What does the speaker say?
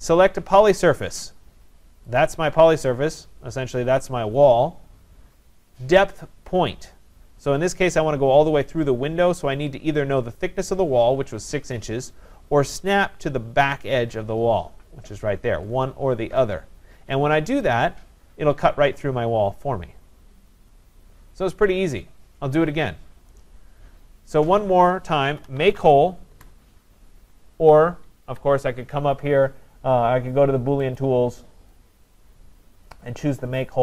select a polysurface. That's my polysurface. Essentially, that's my wall. Depth point. So in this case, I want to go all the way through the window, so I need to either know the thickness of the wall, which was 6 inches, or snap to the back edge of the wall, which is right there, one or the other. And when I do that, it'll cut right through my wall for me. So it's pretty easy. I'll do it again. So one more time, make hole, or, of course, I could come up here, I could go to the Boolean tools and choose the make hole.